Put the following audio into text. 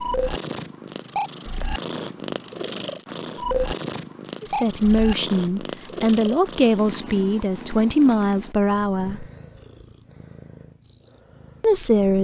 set in motion, and the log gave off speed as 20 miles per hour. Cirrus